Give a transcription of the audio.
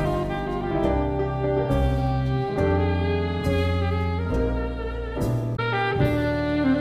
(no speech)